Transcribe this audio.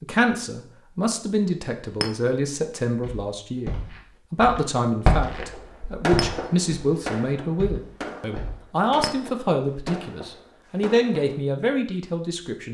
The cancer must have been detectable as early as September of last year, about the time, in fact, at which Mrs. Wilson made her will. I asked him for further particulars, and he then gave me a very detailed description